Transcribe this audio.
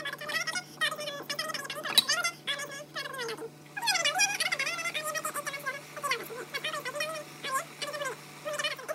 (no speech)